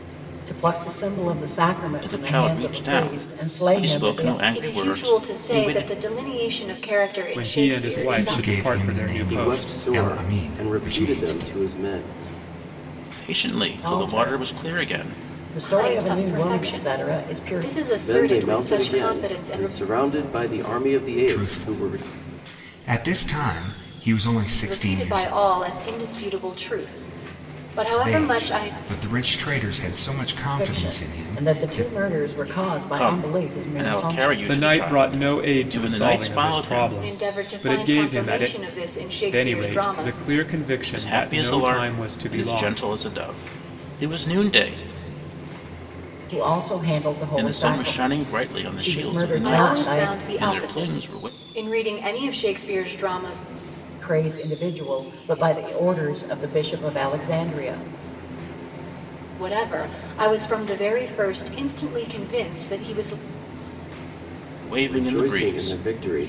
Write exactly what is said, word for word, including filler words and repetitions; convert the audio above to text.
To pluck the symbol of the sacrament from the hands of the priest and slay him. It is usual to say that the delineation of character in Shakespeare is not... When he and his wife should depart for their new post, he wept sore and repeated them to his men. Patiently, till the water was clear again. The story of a new woman, et cetera is pure. This is asserted with such confidence and surrounded by the army of the age who were... At this time, he was only sixteen years old. Repeated by all as indisputable truth. But however much I... But the rich traders had so much confidence in him... And that the two murders were caused by Come, unbelief is mere assumption. The knight brought no aid to the solving of his problems, but it gave him at, it, at any rate the clear conviction that no time was to be lost. As gentle as a dove. It was noonday. Who also handled the holy and the sun was shining brightly on the she shields of the knights, and their plumes were wet. In reading any of Shakespeare's dramas, praised individual, but by the orders of the Bishop of Alexandria. Whatever, I was from the very first instantly convinced that he was waving in the breeze. In the victory